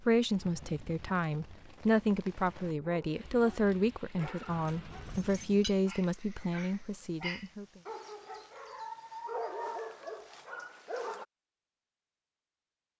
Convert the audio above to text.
Preparations must take their time. Nothing could be properly ready till the 3rd week were entered on, and for a few days they must be planning, proceeding, and hoping.